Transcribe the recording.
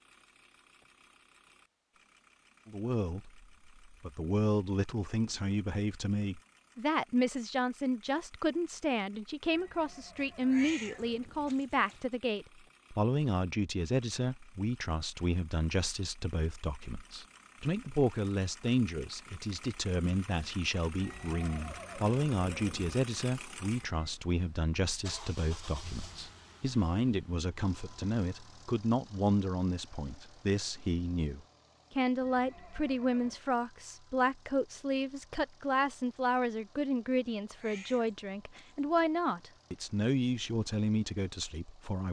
The world. But the world little thinks how you behave to me. That Mrs. Johnson just couldn't stand, and she came across the street immediately and called me back to the gate. Following our duty as editor, we trust we have done justice to both documents. To make the porker less dangerous, it is determined that he shall be ringed. Following our duty as editor, we trust we have done justice to both documents. His mind, it was a comfort to know it, could not wander on this point. This he knew. Candlelight, pretty women's frocks, black coat sleeves, cut glass and flowers are good ingredients for a joy drink, and why not? It's no use your telling me to go to sleep, for I